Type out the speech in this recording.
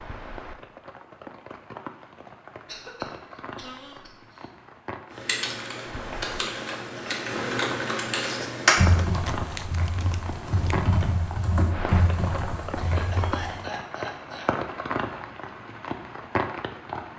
(no speech)